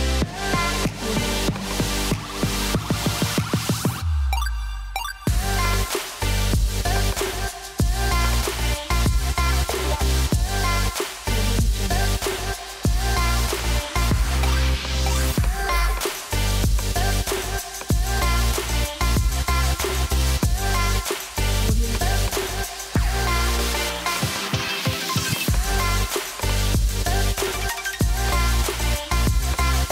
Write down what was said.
(no speech)